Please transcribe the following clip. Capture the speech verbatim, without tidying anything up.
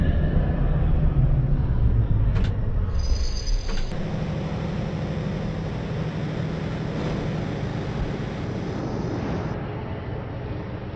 (no speech)